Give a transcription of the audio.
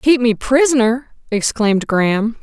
"Keep me prisoner!" exclaimed Graham.